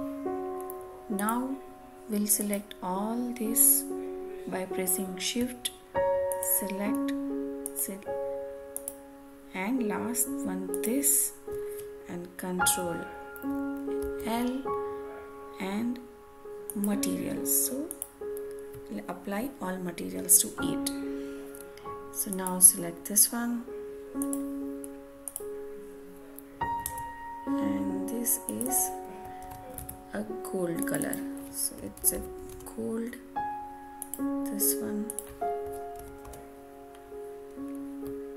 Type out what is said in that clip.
Now we'll select all this by pressing Shift, select, and last one this, and Control L and materials. So we'll apply all materials to it. So now select this one, and this is a gold color, so it's a gold, this one,